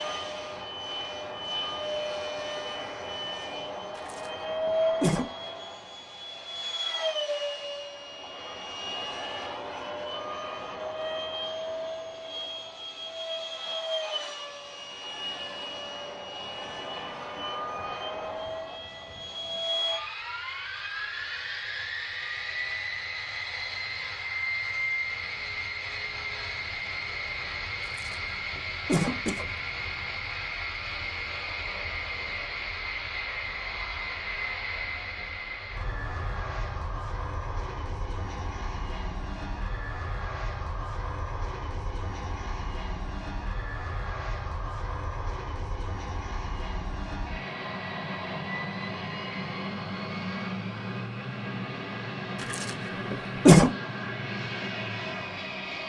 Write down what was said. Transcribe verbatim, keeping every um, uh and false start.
(no speech)